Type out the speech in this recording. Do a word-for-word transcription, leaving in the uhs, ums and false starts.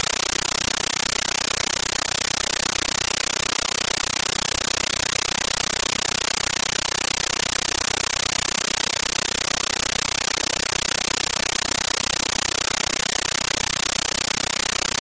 (no speech)